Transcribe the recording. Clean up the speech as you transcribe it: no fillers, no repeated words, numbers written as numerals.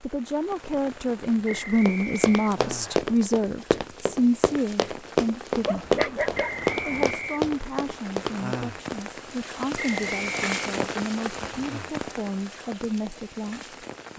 But the general character of English women is modest, reserved, sincere, and dignified. They have strong passions and affections, which often develop themselves in the most beautiful forms of domestic life.